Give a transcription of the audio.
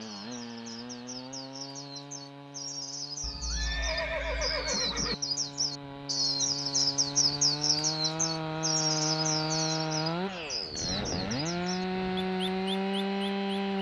(no speech)